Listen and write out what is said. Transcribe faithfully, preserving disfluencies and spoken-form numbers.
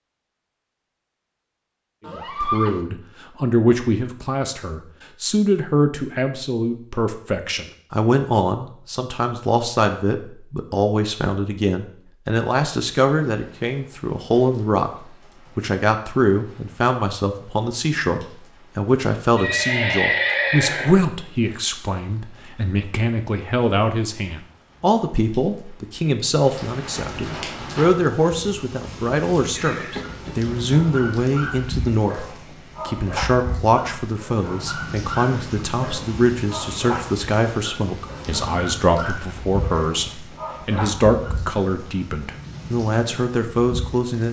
Rude, under which we have classed her, suited her to absolute perfection. I went on, sometimes lost sight of it, but always found it again, and at last discovered that it came through a hole in the rock, which I got through, and found myself upon the seashore, at which I felt exceeding joy. "Miss Gwilt!" he exclaimed, and mechanically held out his hand. All the people, the king himself not excepted, rode their horses without bridle or stirrups. They resumed their way into the north, keeping a sharp watch for their foes, and climbing to the tops of the ridges to search the sky for smoke. His eyes dropped before hers, and his dark color deepened. And the lads heard their foes closing in